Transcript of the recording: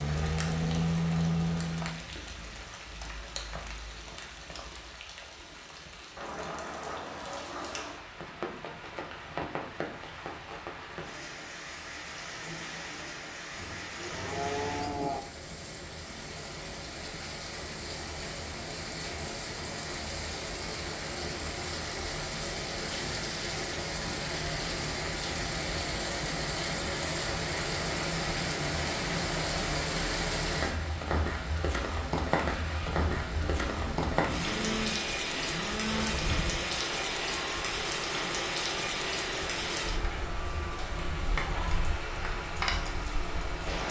(no speech)